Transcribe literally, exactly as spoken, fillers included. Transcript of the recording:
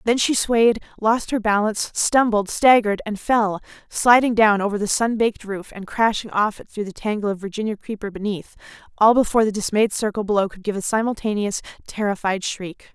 Then she swayed, lost her balance, stumbled, staggered, and fell, sliding down over the sun-baked roof and crashing off it through the tangle of Virginia creeper beneath, all before the dismayed circle below could give a simultaneous, terrified shriek.